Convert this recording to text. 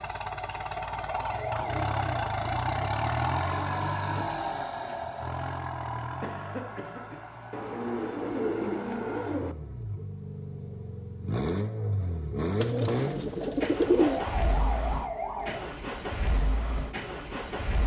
(no speech)